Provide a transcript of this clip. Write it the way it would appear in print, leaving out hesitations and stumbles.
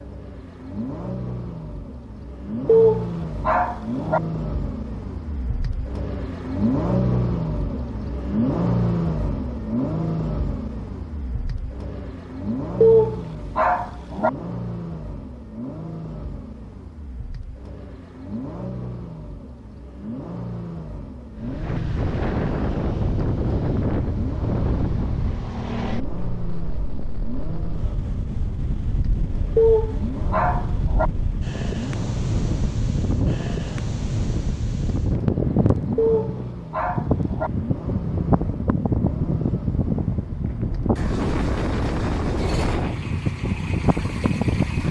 (no speech)